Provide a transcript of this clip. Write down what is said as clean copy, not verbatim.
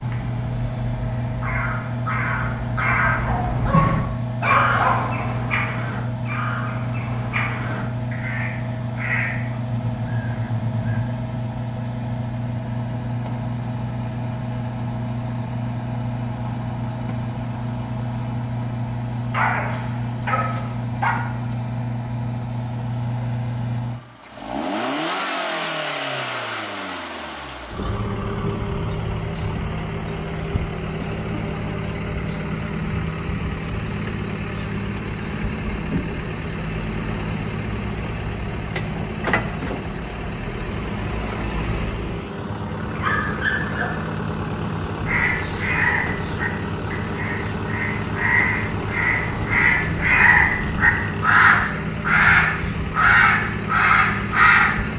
(no speech)